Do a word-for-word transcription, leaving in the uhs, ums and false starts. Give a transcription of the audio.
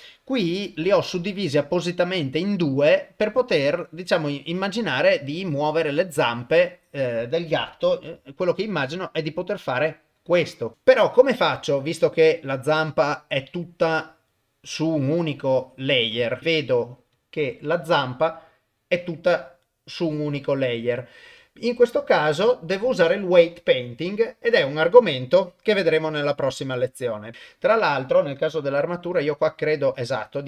Qui li ho suddivisi appositamente in due per poter, diciamo, immaginare di muovere le zampe eh, del gatto. Eh, quello che immagino è di poter fare questo. Però come faccio, visto che la zampa è tutta su un unico layer? Vedo che la zampa è tutta su un unico layer. In questo caso devo usare il weight painting ed è un argomento che vedremo nella prossima lezione. Tra l'altro, nel caso dell'armatura, io qua credo, esatto,